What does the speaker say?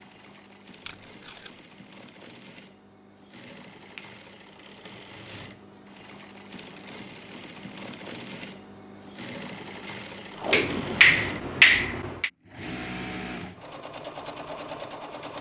(no speech)